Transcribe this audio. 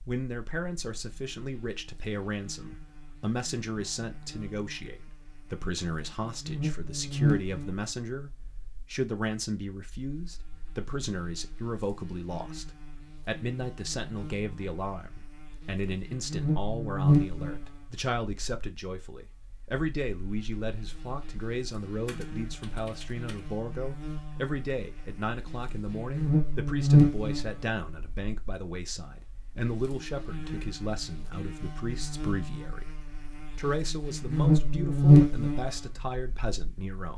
When their parents are sufficiently rich to pay a ransom, a messenger is sent to negotiate. The prisoner is hostage for the security of the messenger. Should the ransom be refused, the prisoner is irrevocably lost. At midnight the sentinel gave the alarm, and in an instant all were on the alert. The child accepted joyfully. Every day Luigi led his flock to graze on the road that leads from Palestrina to Borgo. Every day, at 9 o'clock in the morning, the priest and the boy sat down at a bank by the wayside, and the little shepherd took his lesson out of the priest's breviary. Teresa was the most beautiful and the best attired peasant near Rome.